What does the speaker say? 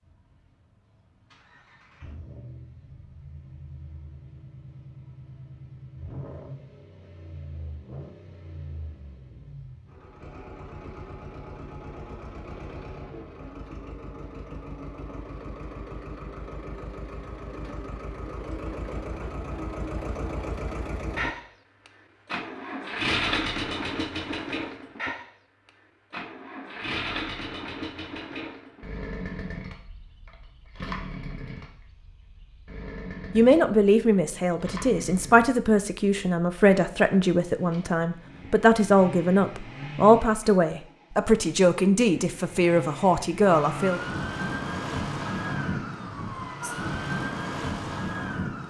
You may not believe me, Miss Hale, but it is, in spite of the persecution I'm afraid I threatened you with at one time. But that is all given up. All passed away. A pretty joke indeed, if for fear of a haughty girl I feel...